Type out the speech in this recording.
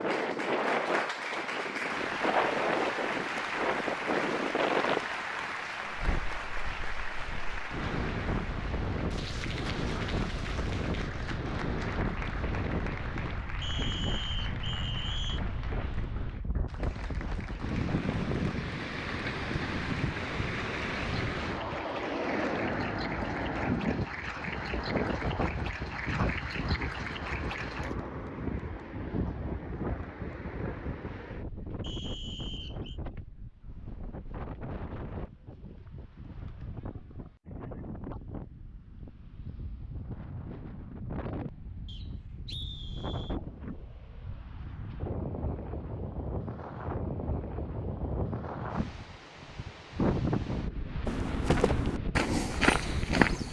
(no speech)